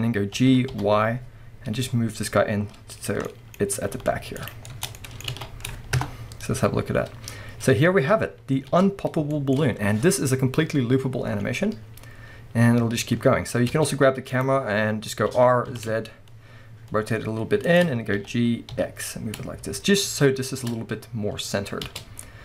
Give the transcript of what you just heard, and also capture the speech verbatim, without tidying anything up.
and then go G, Y, and just move this guy in so it's at the back here. So let's have a look at that. So here we have it, the unpoppable balloon, and this is a completely loopable animation, and it'll just keep going. So you can also grab the camera and just go R, Z, rotate it a little bit in, and then go G, X, and move it like this, just so this is a little bit more centered.